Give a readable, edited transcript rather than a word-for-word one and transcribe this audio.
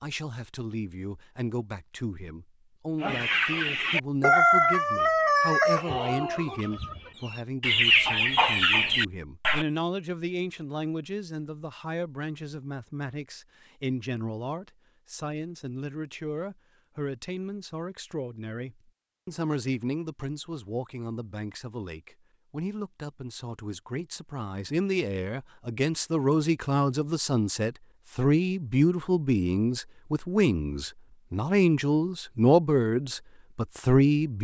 I shall have to leave you and go back to him. Only I fear he will never forgive me, however I entreat him, for having behaved so unkindly to him." In a knowledge of the ancient languages and of the higher branches of mathematics, in general art, science, and literature, her attainments are extraordinary. One summer's evening the Prince was walking on the banks of a lake, when he looked up and saw to his great surprise, in the air, against the rosy clouds of the sunset, 3 beautiful beings with wings, not angels nor birds, but 3